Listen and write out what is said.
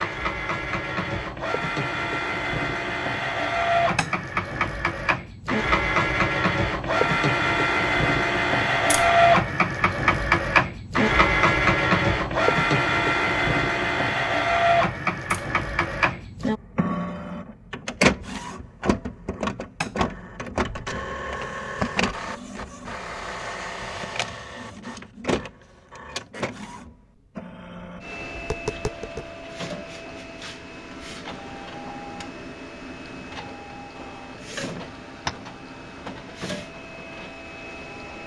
(no speech)